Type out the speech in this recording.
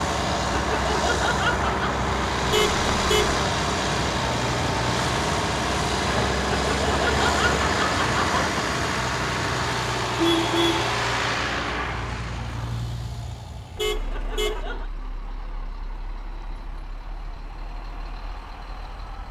(no speech)